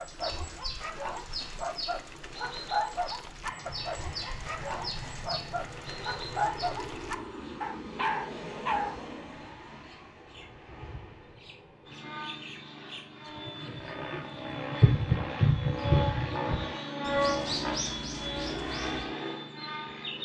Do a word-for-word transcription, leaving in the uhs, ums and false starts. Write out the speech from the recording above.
(no speech)